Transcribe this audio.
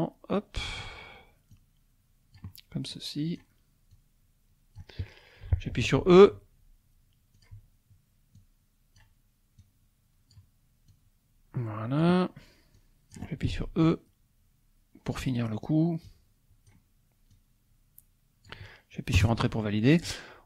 Hop. Comme ceci. J'appuie sur E. Voilà. J'appuie sur E pour finir le coup. J'appuie sur Entrée pour valider.